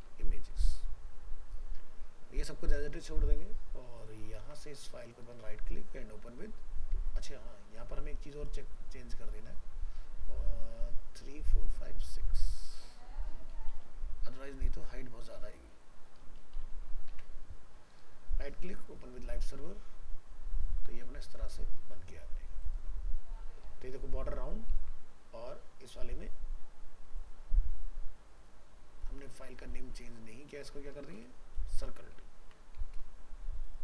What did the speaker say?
Images. ये सब कुछ एज इट इज छोड़ देंगे और यहाँ से इस फाइल को अपन right click and open with. अच्छा हाँ, यहाँ पर हमें एक चीज़ और चेंज कर देना है, 3 4 5 6, अदरवाइज नहीं तो हाइट बहुत ज़्यादा आएगी। Right click open with live server, तो ये अपने इस तरह से बन के आ जाएगा। तो ये देखो बॉर्डर राउंड, और इस वाले में हमने फाइल का नेम चेंज नहीं किया, इसको क्या कर देंगे सर्कल।